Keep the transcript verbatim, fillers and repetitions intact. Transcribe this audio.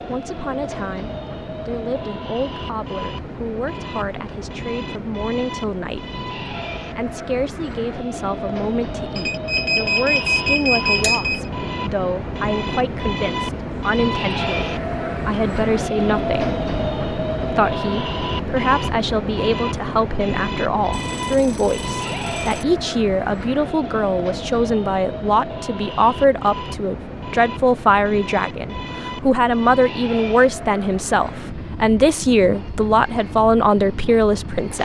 Once upon a time, there lived an old cobbler who worked hard at his trade from morning till night, and scarcely gave himself a moment to eat. Your words sting like a wasp, though I am quite convinced, unintentionally, I had better say nothing, thought he. Perhaps I shall be able to help him after all. Hearing voice, that each year a beautiful girl was chosen by lot to be offered up to a dreadful fiery dragon, who had a mother even worse than himself, and this year the lot had fallen on their peerless princess.